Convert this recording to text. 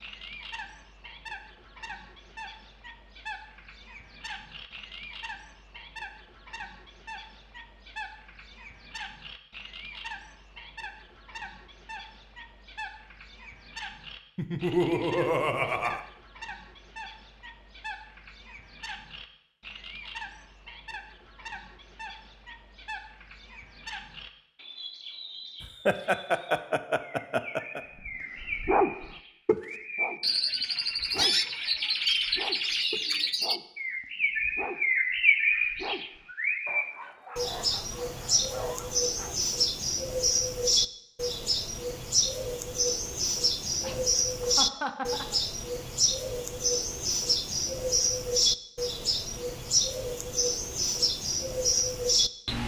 (no speech)